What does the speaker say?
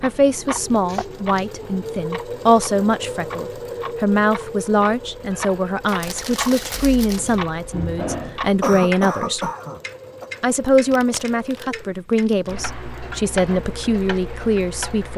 Her face was small, white and thin, also much freckled. Her mouth was large, and so were her eyes, which looked green in some lights and moods, and grey in others. "I suppose you are Mr. Matthew Cuthbert of Green Gables?" she said in a peculiarly clear, sweet voice.